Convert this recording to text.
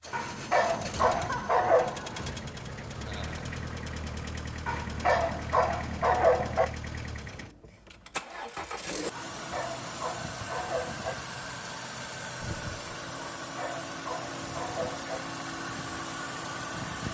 (no speech)